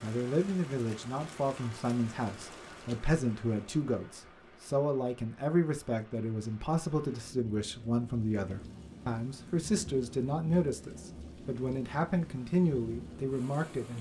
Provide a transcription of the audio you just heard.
Now there lived in a village not far from Simon's house a peasant who had 2 goats, so alike in every respect that it was impossible to distinguish one from the other. At times, her sisters did not notice this, but when it happened continually, they remarked it and